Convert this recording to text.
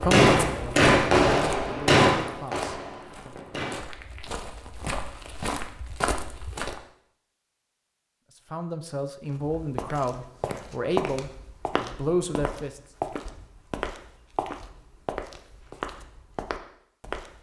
Komm. As found themselves involved in the crowd, were able, with blows of their fists,